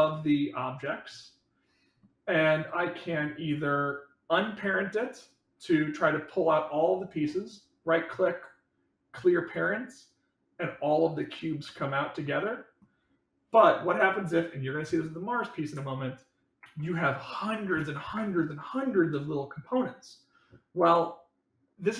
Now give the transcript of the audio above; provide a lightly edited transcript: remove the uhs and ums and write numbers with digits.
of the objects, and I can either unparent it to try to pull out all of the pieces, right click, clear parents, and all of the cubes come out together. But what happens if, and you're going to see this with the Mars piece in a moment, you have hundreds and hundreds and hundreds of little components? Well, this